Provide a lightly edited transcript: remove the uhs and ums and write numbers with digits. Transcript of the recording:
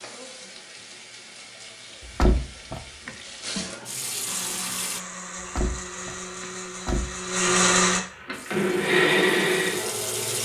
(no speech)